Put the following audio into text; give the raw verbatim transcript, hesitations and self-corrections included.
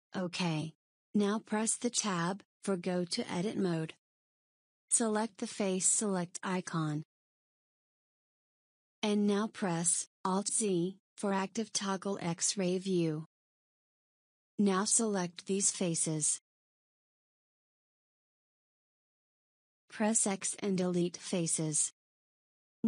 OK. Now press the tab, for Go to Edit mode. Select the face select icon. And now press Alt Z, for Active Toggle X-ray view. Now select these faces. Press X and delete faces.